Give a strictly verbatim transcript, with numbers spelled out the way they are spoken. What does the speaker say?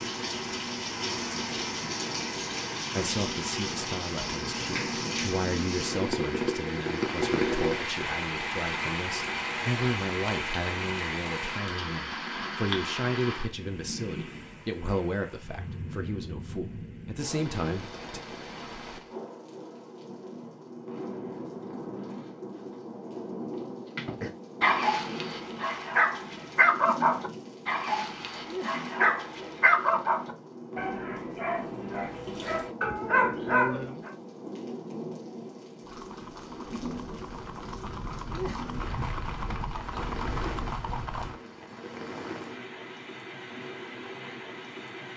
I still have to see the style that goes to. Why are you yourself so interested in them? Was her retort as she eyed me with dry primness. Never in my life had I known the world entirely in men. For he was shy to the pitch of imbecility, yet well aware of the fact, for he was no fool. At the same time,